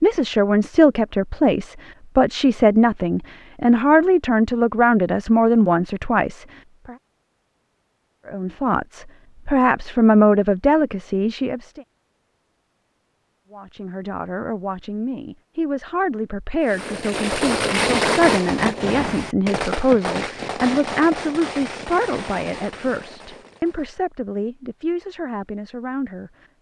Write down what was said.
Mrs. Sherwin still kept her place, but she said nothing, and hardly turned to look round at us more than once or twice. Perhaps her own thoughts. Perhaps from a motive of delicacy she abstained watching her daughter or watching me. He was hardly prepared for so complete and so sudden an acquiescence in his proposal, and looked absolutely startled by it at first. Imperceptibly diffuses her happiness around her,